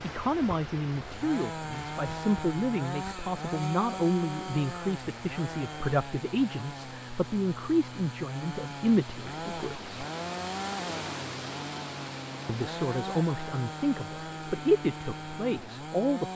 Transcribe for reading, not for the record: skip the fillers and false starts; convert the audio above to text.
Economizing in material terms by simple living makes possible not only the increased efficiency of productive agents, but the increased enjoyment of immaterial goods. This sort is almost unthinkable, but if it took place, all the